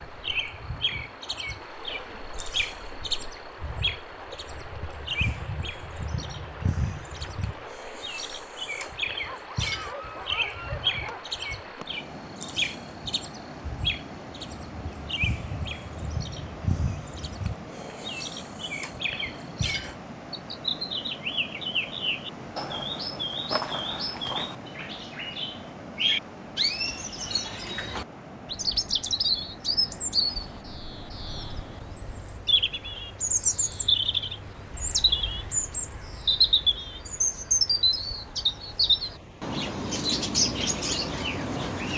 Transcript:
(no speech)